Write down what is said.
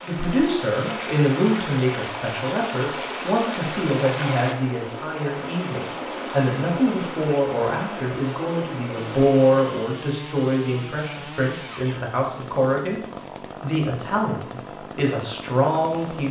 The producer, in a mood to make a special effort, wants to feel that he has the entire evening, and that nothing before or after is going to be a bore or destroy the impression. Prince into the House of Corrigan. The Italian is a strong piece